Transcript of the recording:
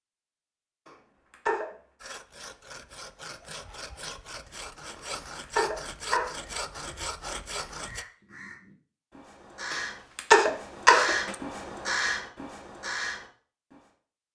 (no speech)